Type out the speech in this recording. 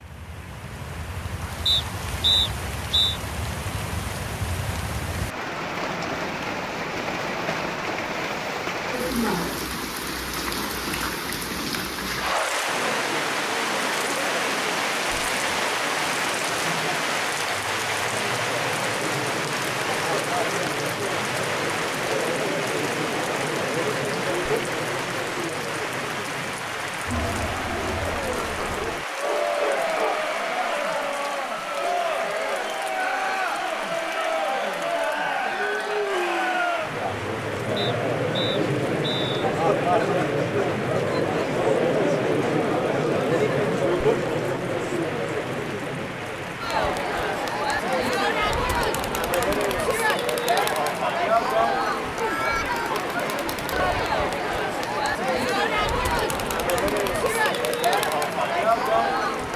(no speech)